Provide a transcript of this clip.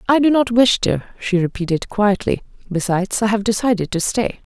"I do not wish to," she repeated quietly. "Besides, I have decided to stay."